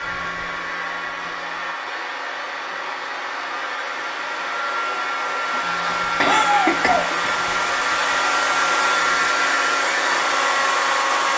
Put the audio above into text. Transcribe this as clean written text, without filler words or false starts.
(no speech)